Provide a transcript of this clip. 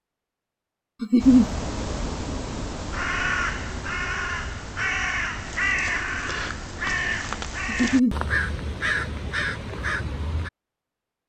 (no speech)